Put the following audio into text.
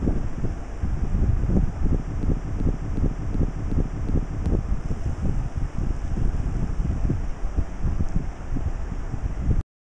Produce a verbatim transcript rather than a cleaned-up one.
(no speech)